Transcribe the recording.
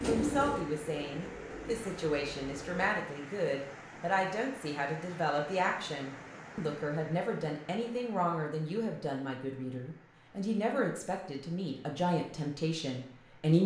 To himself he was saying, "This situation is dramatically good, but I don't see how to develop the action." Looker had never done anything wronger than you have done, my good reader, and he never expected to meet a giant temptation.